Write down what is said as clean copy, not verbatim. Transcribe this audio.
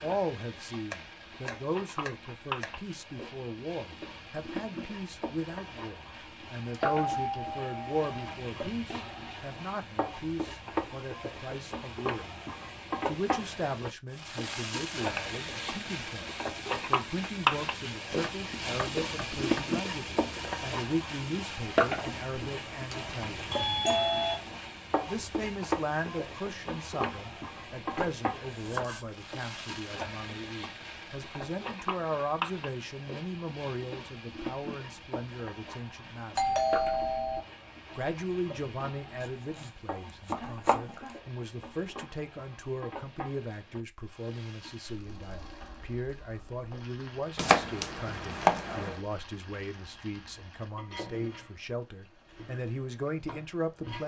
All have seen that those who have preferred peace before war have had peace without war, and that those who preferred war before peace have not had peace but at the price of ruin. To which establishment has been lately added a printing press for printing books in the Turkish, Arabic, and Persian languages, and a weekly newspaper in Arabic and Italian. This famous land of Kush and Saba, at present overawed by the camps of the Osmanli, has presented to our observation many memorials of the power and splendor of its ancient masters. Gradually Giovanni added written plays in the conquer, and was the first to take on tour a company of actors performing in a Sicilian dialect. It appeared I thought he really was an escaped convict who had lost his way in the streets and come on the stage for shelter, and that he was going to interrupt the play